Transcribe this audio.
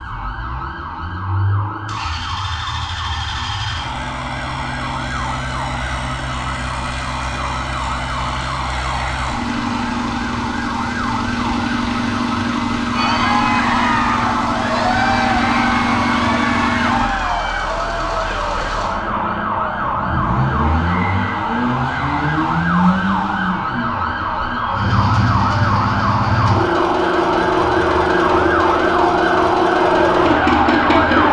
(no speech)